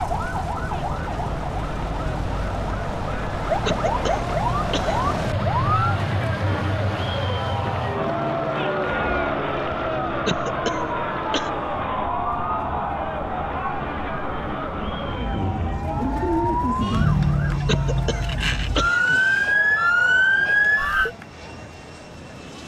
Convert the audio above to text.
(no speech)